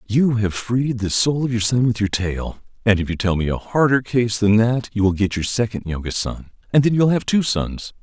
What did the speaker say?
You have freed the soul of your son with your tail. And if you tell me a harder case than that, you will get your second youngest son. And then you'll have 2 sons.